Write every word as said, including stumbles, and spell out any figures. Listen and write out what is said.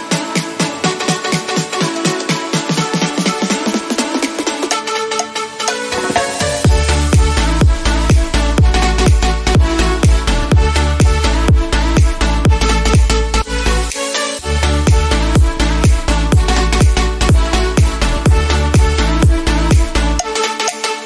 (no speech)